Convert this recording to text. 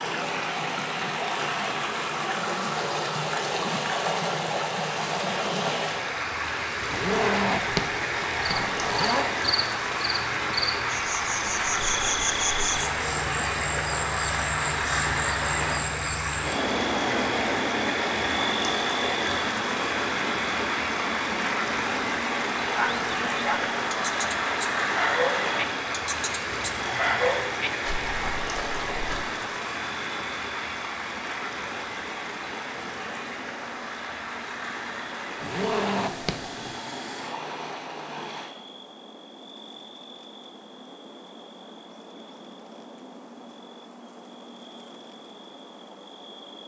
(no speech)